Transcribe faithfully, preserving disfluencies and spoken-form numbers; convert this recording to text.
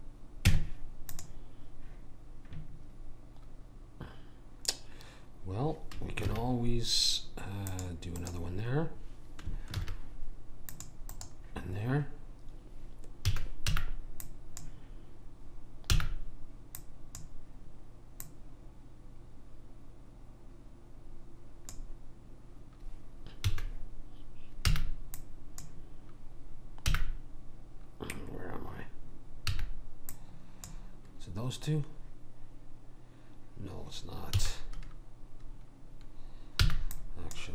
Well, we can always uh, do another one there and there. Where am I? Is it those two? No, it's not.